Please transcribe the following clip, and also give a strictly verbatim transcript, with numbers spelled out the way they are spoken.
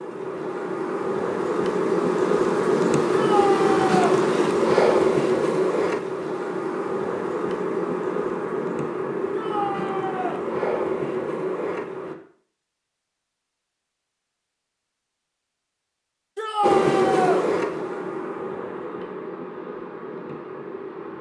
(no speech)